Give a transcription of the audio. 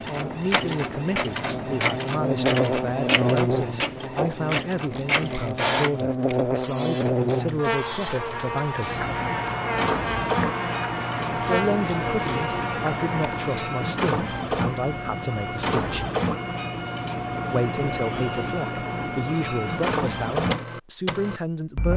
On meeting the committee, who had managed our affairs in our absence, I found everything in perfect order, besides the considerable profit of the bankers. For a long imprisonment, I could not trust my stomach, and I had to make a speech. Waiting till 8 o'clock, the usual breakfast hour, Superintendent